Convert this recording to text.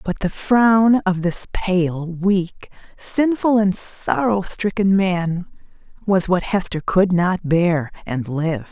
But the frown of this pale, weak, sinful and sorrow-stricken man was what Hester could not bear and live.